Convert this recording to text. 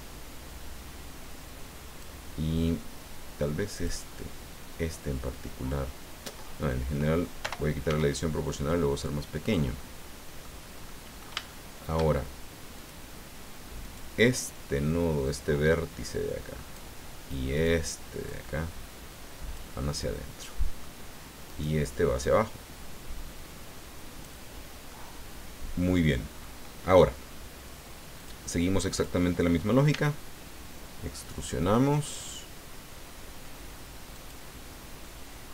y tal vez este en particular. En general voy a quitar la edición proporcional y lo voy a hacer más pequeño. Ahora, este nodo, este vértice de acá y este de acá van hacia adentro y este va hacia abajo. Muy bien. Ahora, seguimos exactamente la misma lógica. Extrusionamos.